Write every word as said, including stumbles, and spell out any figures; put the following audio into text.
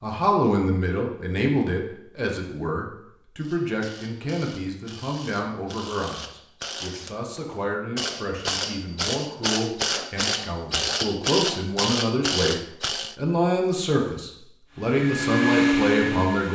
A hollow in the middle enabled it, as it were, to project in canopies that hung down over her eyes, which thus acquired an expression even more cruel and scowling. Pull close in one another's wake, and lie on the surface, letting the sunlight play upon their